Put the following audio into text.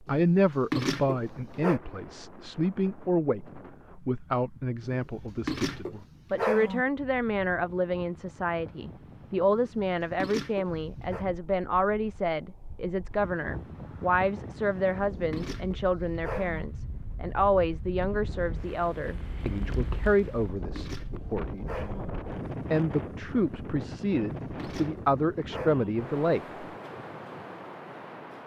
I never abide in any place, sleeping or waking, without an example of this gifted one. But to return to their manner of living in society, the oldest man of every family, as has been already said, is its governor. Wives serve their husbands, and children their parents, and always the younger serves the elder. Age were carried over this portage, and the troops proceeded to the other extremity of the lake.